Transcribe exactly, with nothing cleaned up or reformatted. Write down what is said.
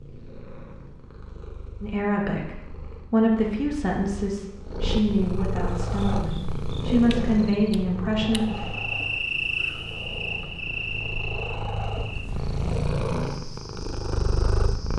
In Arabic, one of the few sentences she knew without stumbling, she must convey the impression